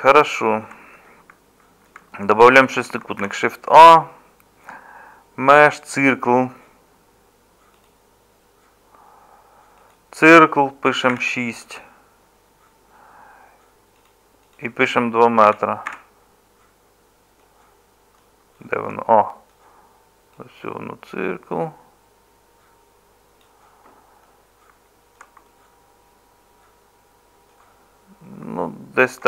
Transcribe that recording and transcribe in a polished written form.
Хорошо. Добавляем шестикутник. Shift-A. Mesh, циркл. Циркл, пишемо 6. І пишемо 2 метра. Де воно? О! Ось воно циркл. Ну, десь так.